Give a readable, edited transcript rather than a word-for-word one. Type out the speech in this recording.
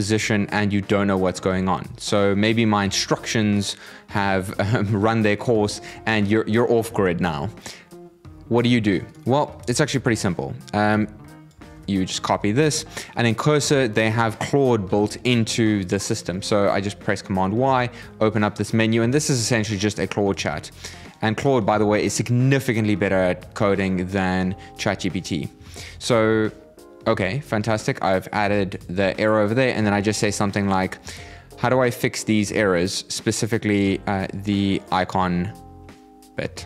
position and you don't know what's going on. So maybe my instructions have run their course and you're off grid now. What do? Well, it's actually pretty simple. You just copy this, and in Cursor, they have Claude built into the system. So I just press Command Y, open up this menu, and this is essentially just a Claude chat. And Claude, by the way, is significantly better at coding than ChatGPT. So, okay, fantastic. I've added the error over there, and then I just say something like, how do I fix these errors, specifically the icon bit?